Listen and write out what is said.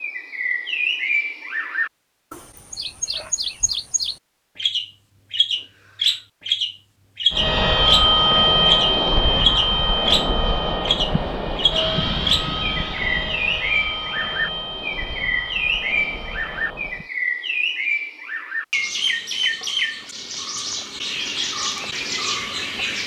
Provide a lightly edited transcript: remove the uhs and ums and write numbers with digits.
(no speech)